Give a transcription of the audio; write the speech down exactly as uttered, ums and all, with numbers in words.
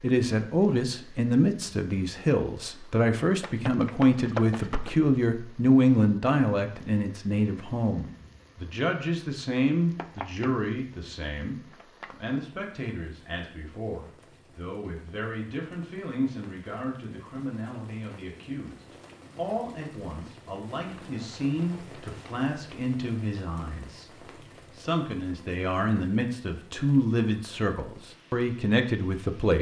It is at Otis, in the midst of these hills, that I first become acquainted with the peculiar New England dialect in its native home. The judge is the same, the jury the same, and the spectators as before, though with very different feelings in regard to the criminality of the accused. All at once a light is seen to flask into his eyes, sunken as they are in the midst of two livid circles, connected with the plate.